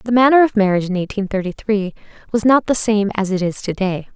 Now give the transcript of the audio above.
The manner of marriage in 1833 was not the same as it is today.